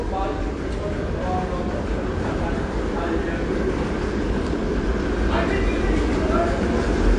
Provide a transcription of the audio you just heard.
(no speech)